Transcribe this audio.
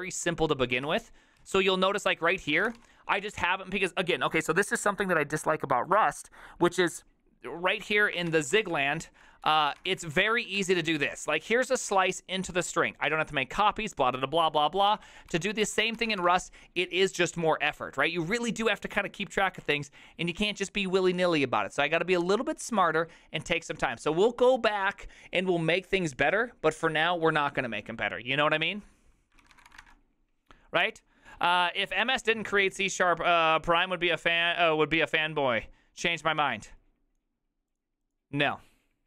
very simple to begin with. So you'll notice like right here, I just have them because again, okay, so this is something that I dislike about Rust, which is right here in the Zigland, it's very easy to do this. Like here's a slice into the string. I don't have to make copies, blah, blah, blah, blah, blah. To do the same thing in Rust, it is just more effort, right? You really do have to kind of keep track of things and you can't just be willy-nilly about it. So I got to be a little bit smarter and take some time. So we'll go back and we'll make things better, but for now, we're not going to make them better. You know what I mean? Right? If MS didn't create C#, Prime would be a fanboy. Changed my mind. No.